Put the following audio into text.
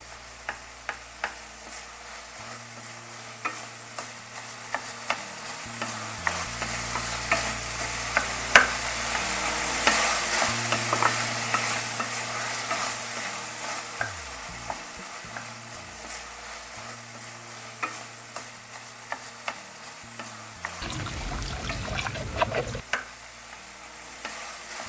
(no speech)